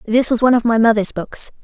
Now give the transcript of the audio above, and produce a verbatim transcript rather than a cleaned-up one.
This was one of my mother's books.